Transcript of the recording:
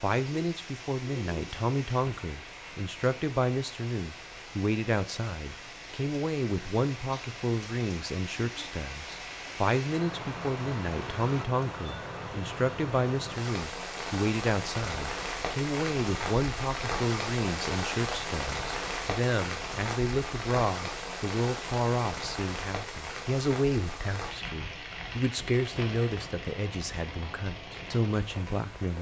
5 minutes before midnight, Tommy Tonker, instructed by Mr. New, who waited outside, came away with 1 pocketful of rings and shirt studs. 5 minutes before midnight, Tommy Tonker, instructed by Mr. New, who waited outside, came away with 1 pocketful of rings and shirt studs. To them, as they looked abroad, the world far off seemed happy. He has a way with tapestry. You would scarcely notice that the edges had been cut, so much in blackmail